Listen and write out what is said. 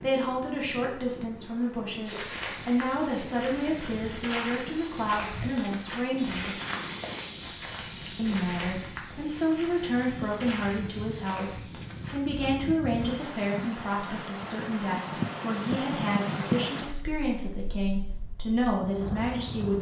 They had halted a short distance from the bushes, and now there suddenly appeared through a rift in the clouds an immense Rainbow. And so he returned broken hearted to his house, and began to arrange his affairs in prospect of certain death, for he had had sufficient experience of the king to know that his Majesty would